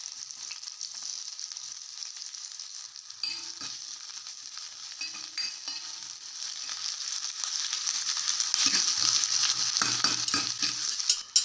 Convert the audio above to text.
(no speech)